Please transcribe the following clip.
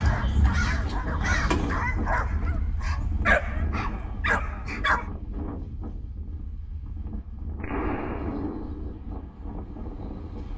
(no speech)